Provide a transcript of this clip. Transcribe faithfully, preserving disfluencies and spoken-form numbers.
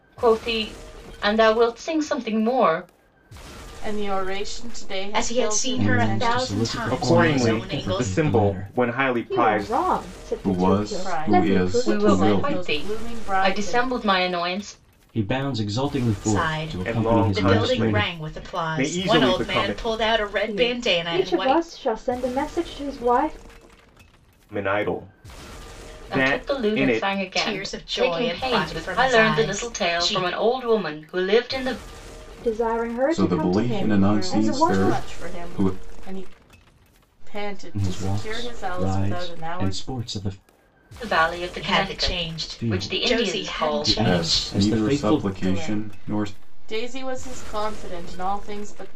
quoth he, and thou wilt sing something more. And the oration today has as he had seen her a thousand times. Accordingly, the symbol, when highly prized, who was, who is, we will fight thee. I dissembled my annoyance. He bounds exultingly forth to accompany his The building rang with applause. One old man pulled out a red bandana Each and white. Each of us shall send a message to his wife. An idol. I took the lute and sang again. Tears of joy and pains with I learned the little tale she... from an old woman who lived in the desiring her so to the come belief to him in an unseen spirit for him. Who and he panted to secure his elves without an hour and sports of the the valley of the Connecticut, changed, which the Indians called changed. Neither supplication nor Daisy was his confidant in all things but